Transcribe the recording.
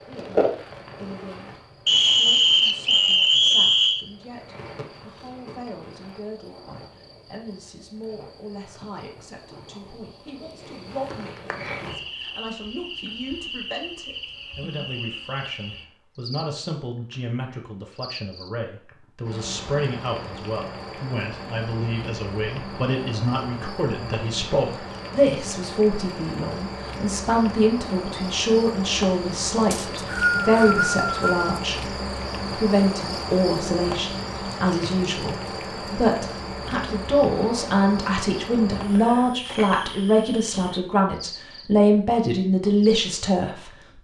Eminence is more or less high, except at 2 points. He wants to rob me of things, and I shall look to you to prevent it. Evidently, refraction was not a simple geometrical deflection of a ray. There was a spreading out as well. He went, I believe, as a wig, but it is not recorded that he spoke. This was 40 feet long, and spanned the interval between shore and shore with a slight, very perceptible arch, preventing all oscillation, as is usual. But at the doors and at each window, large, flat, irregular slabs of granite lay embedded in the delicious turf,